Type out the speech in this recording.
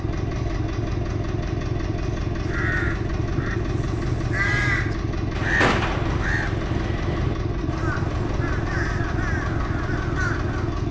(no speech)